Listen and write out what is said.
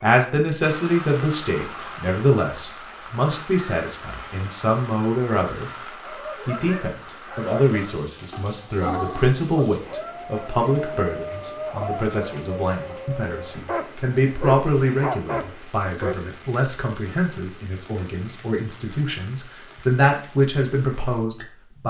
as the necessities of the state, nevertheless, must be satisfied in some mode or other, the defect of other resources must throw the principal weight of public burdens on the possessors of land. Confederacy can be properly regulated by a government less comprehensive in its organs or institutions than that which has been proposed by